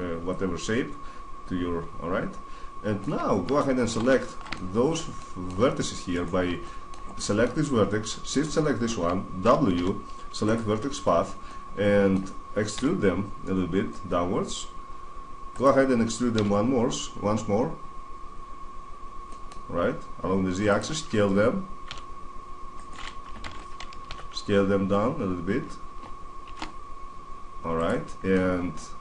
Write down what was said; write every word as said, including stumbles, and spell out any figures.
uh, whatever shape to your, alright? And now go ahead and select those vertices here by select this vertex, shift select this one, W, select vertex path, and extrude them a little bit downwards. Go ahead and extrude them one more, once more, right, along the z-axis. Scale them, scale them down a little bit, all right, and